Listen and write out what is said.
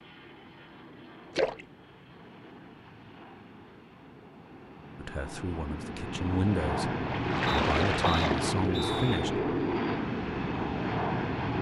her through one of the kitchen windows. By the time the song was finished,